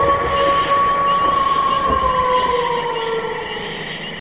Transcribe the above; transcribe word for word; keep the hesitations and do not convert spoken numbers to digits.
(no speech)